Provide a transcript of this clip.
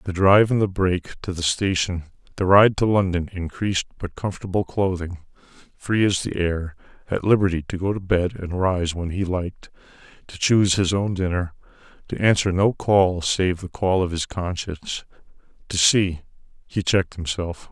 The drive and the break to the station, the ride to London in creased but comfortable clothing, free as the air, at liberty to go to bed and rise when he liked, to choose his own dinner, to answer no call save the call of his conscience, to see. He checked himself.